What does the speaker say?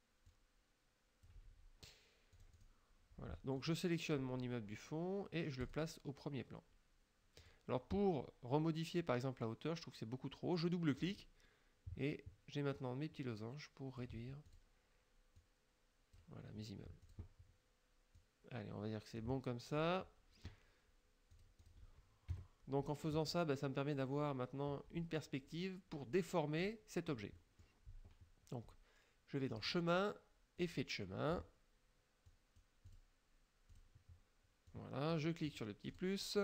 Voilà, donc je sélectionne mon immeuble du fond et je le place au premier plan. Alors pour remodifier par exemple la hauteur, je trouve que c'est beaucoup trop haut, je double-clique et j'ai maintenant mes petits losanges pour réduire voilà, mes immeubles. Allez, on va dire que c'est bon comme ça. Donc en faisant ça, ça me permet d'avoir maintenant une perspective pour déformer cet objet. Donc je vais dans chemin, effet de chemin. Voilà, je clique sur le petit plus.